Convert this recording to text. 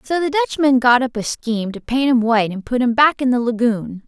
So the Dutchman got up a scheme to paint him white and put him back in the lagoon.